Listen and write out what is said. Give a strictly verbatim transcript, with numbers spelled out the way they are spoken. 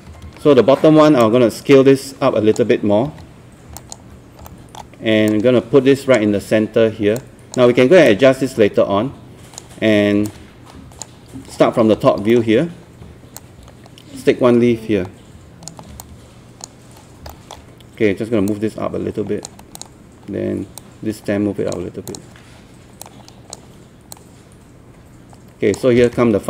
So the bottom one, I'm going to scale this up a little bit more. And I'm going to put this right in the center here. Now we can go and adjust this later on. And start from the top view here. Stick one leaf here. Okay, just going to move this up a little bit. Then this stem, move it up a little bit. Okay, so here come the